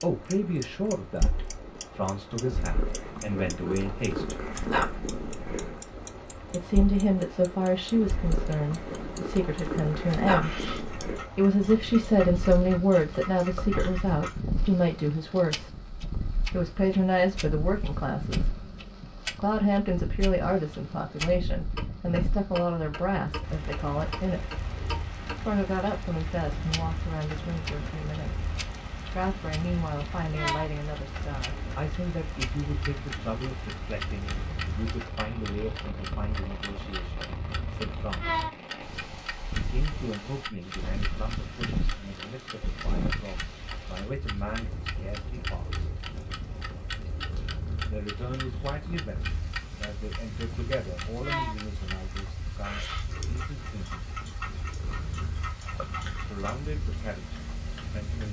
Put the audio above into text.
Oh, pray be assured of that. Franz took his hat and went away in haste. It seemed to him that so far as she was concerned, the secret had come to an end. It was as if she said in so many words that now the secret was out, he might do his worst. It was patronized by the working classes. Cloudhampton's a purely artisan population, and they stuck a lot of their brass, as they call it, in it. Fargo got up from his desk and walked around his room for a few minutes. Rathbury, meanwhile, finding and lighting another cigar. I think that if you would take the trouble of reflecting, you could find a way of simplifying the negotiation, said Franz. He came through an opening behind a clump of bushes and in the midst of a fire drop by which a man could scarcely pass. Their return was quietly eventful, and as they entered together, all in unison, Aldous, the Count, ceased his drinking. Surrounded the carriage, the Frenchman